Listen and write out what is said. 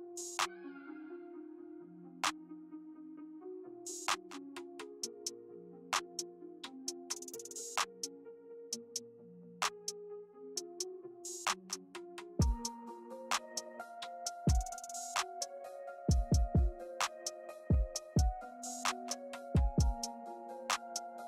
(no speech)